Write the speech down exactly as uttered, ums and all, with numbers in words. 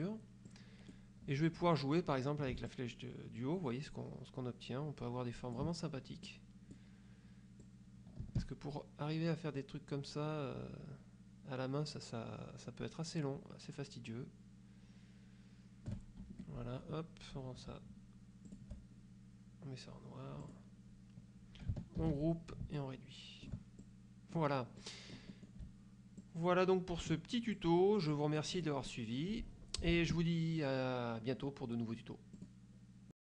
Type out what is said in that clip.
Et je vais pouvoir jouer par exemple avec la flèche de, du haut. Vous voyez ce qu'on ce qu'on obtient. On peut avoir des formes vraiment sympathiques. Parce que pour arriver à faire des trucs comme ça euh, à la main, ça, ça, ça peut être assez long, assez fastidieux. Voilà, hop, on rend ça. On met ça en noir. On groupe et on réduit. Voilà. Voilà donc pour ce petit tuto. Je vous remercie d'avoir suivi. Et je vous dis à bientôt pour de nouveaux tutos.